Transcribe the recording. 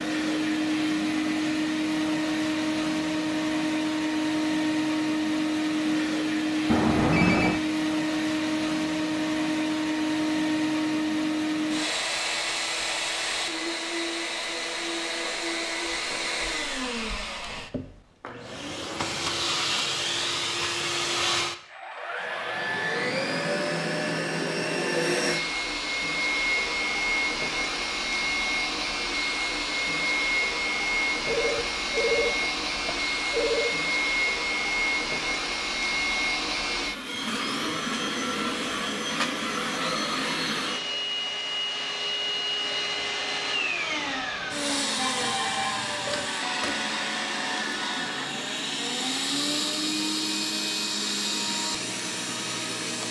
(no speech)